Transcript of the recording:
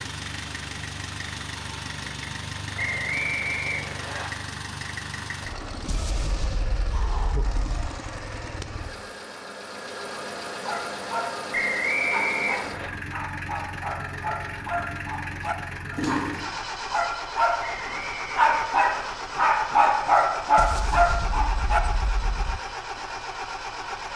(no speech)